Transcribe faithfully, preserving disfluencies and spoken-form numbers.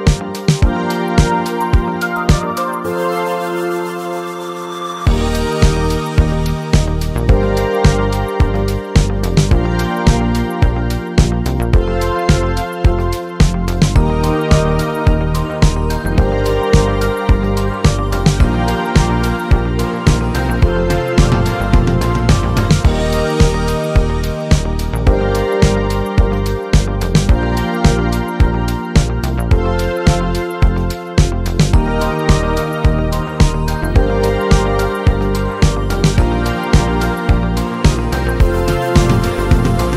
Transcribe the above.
(no speech)